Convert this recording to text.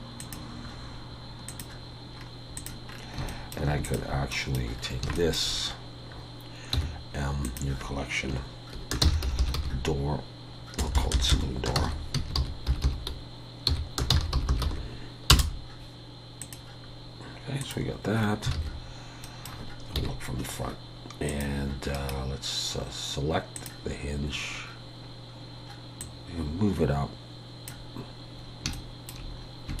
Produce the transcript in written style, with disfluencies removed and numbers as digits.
And I could actually take this your collection door, we'll call it saloon door. Okay, so we got that. We'll look from the front, and let's select the hinge and move it up